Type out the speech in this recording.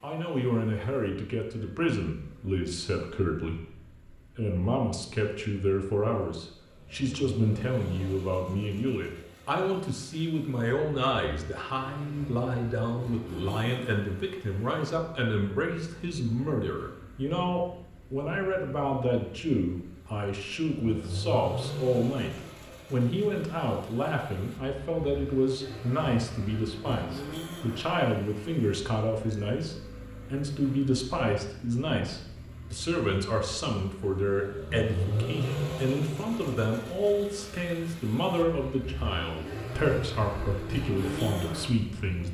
"I know you're in a hurry to get to the prison," Liz said curtly. "And Mama's kept you there for hours. She's just been telling you about me and Yulia. I want to see with my own eyes the Hive lie down with the lion and the victim rise up and embrace his murderer. You know, when I read about that Jew, I shook with sobs all night. When he went out laughing, I felt that it was nice to be despised. The child with fingers cut off is nice, and to be despised is nice. The servants are summoned for their edification, and in front of them all stands the mother of the child. Turks are particularly fond of sweet things.